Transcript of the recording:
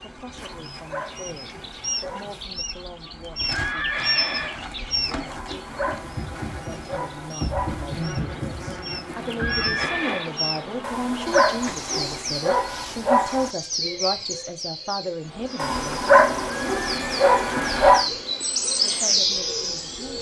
Possibly from the first, but more from the prolonged watch. I believe it is somewhere in the Bible, but I'm sure Jesus never said it, when he tells us to be righteous as our Father in heaven is.